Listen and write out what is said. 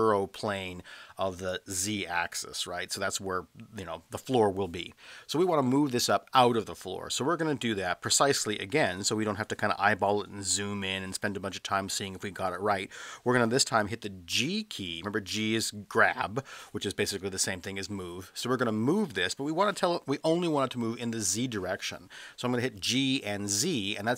plane of the z-axis, right? So that's where, you know, the floor will be. So we want to move this up out of the floor. So we're going to do that precisely again, so we don't have to kind of eyeball it and zoom in and spend a bunch of time seeing if we got it right. We're going to this time hit the G key. Remember, G is grab, which is basically the same thing as move. So we're going to move this, but we want to tell it we only want it to move in the Z direction. So I'm going to hit G and Z, and that